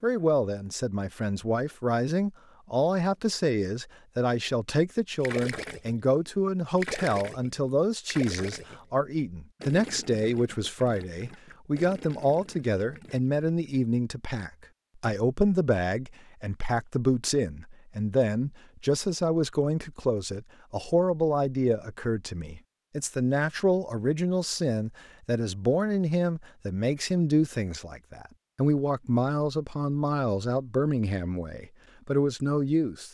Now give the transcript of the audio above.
"Very well, then," said my friend's wife, rising. "All I have to say is that I shall take the children and go to an hotel until those cheeses are eaten." The next day, which was Friday, we got them all together and met in the evening to pack. I opened the bag and packed the boots in, and then, just as I was going to close it, a horrible idea occurred to me. It's the natural, original sin that is born in him that makes him do things like that. And we walked miles upon miles out Birmingham way, but it was no use.